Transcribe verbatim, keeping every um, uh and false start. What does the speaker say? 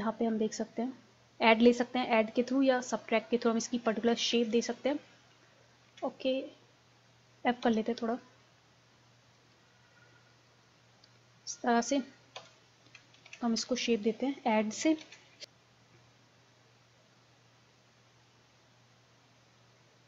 यहाँ पे हम देख सकते हैं ऐड ले सकते हैं, ऐड के थ्रू या सब्ट्रैक्ट के थ्रू हम इसकी पर्टिकुलर शेप दे सकते हैं। ओके ऐप कर लेते हैं थोड़ा इस तरह से, हम इसको शेप देते हैं ऐड से।